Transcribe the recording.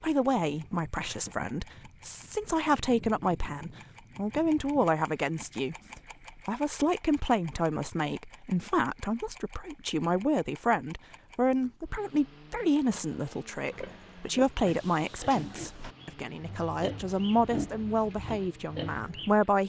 By the way, my precious friend, since I have taken up my pen, I'll go into all I have against you. I have a slight complaint I must make. In fact, I must reproach you, my worthy friend, for an apparently very innocent little trick, which you have played at my expense. Evgeny Nikolaevich as a modest and well-behaved young man, whereby